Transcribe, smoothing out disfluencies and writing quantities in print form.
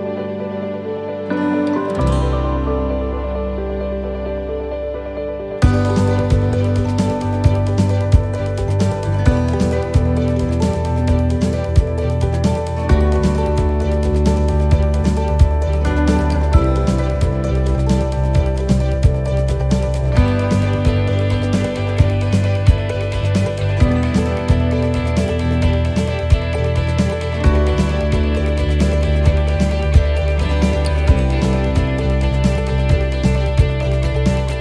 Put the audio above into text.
(no speech)